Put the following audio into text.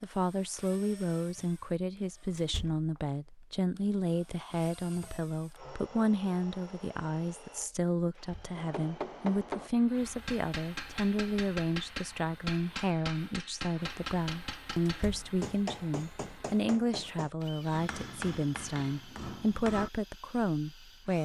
The father slowly rose and quitted his position on the bed, gently laid the head on the pillow, put one hand over the eyes that still looked up to heaven, and with the fingers of the other tenderly arranged the straggling hair on each side of the brow. In the first week in June, an English traveller arrived at Siebenstein and put up at the Krone,